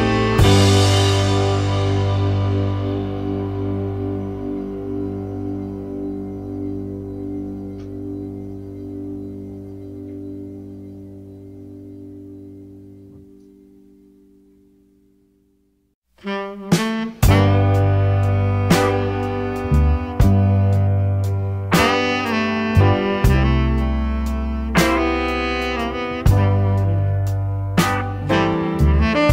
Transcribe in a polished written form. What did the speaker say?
(no speech)